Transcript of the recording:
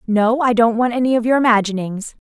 No, I don't want any of your imaginings.